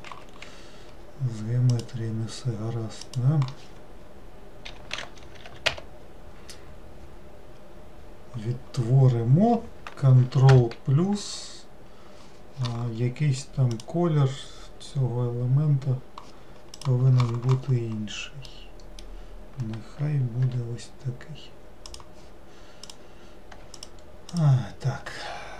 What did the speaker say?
З геометрією не все гаразд, да? Відтворимо Ctrl плюс якийсь там колір цього елемента повинен бути інший. Нехай буде ось такий. Так.